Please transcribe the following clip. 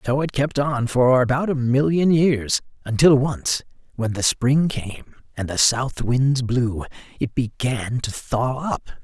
So it kept on for about 1,000,000 years, until once, when the spring came and the south winds blew, it began to thaw up.